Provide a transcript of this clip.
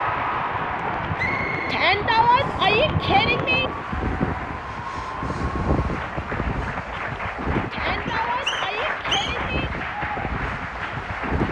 $10? Are you kidding me?